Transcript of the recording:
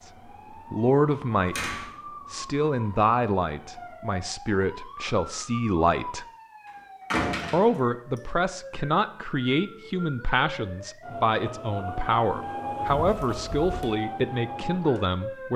Lord of might, still in thy light my spirit shall see light. Moreover, the press cannot create human passions by its own power. However skillfully it may kindle them